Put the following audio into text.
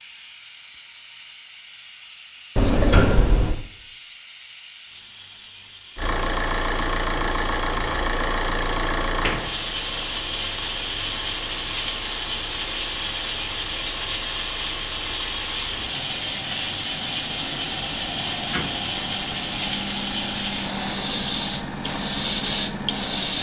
(no speech)